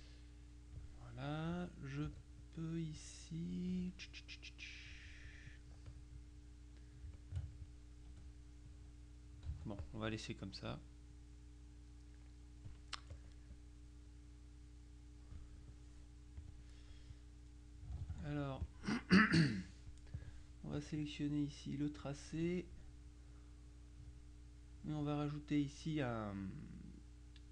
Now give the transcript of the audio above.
Voilà, je peux ici... Bon, on va laisser comme ça. Alors, on va sélectionner ici le tracé. Et on va rajouter ici un